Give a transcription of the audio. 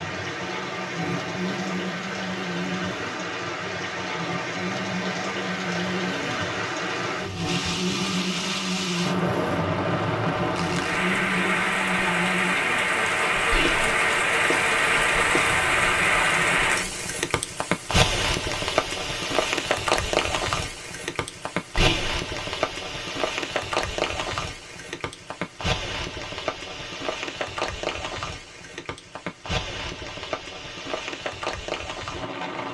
(no speech)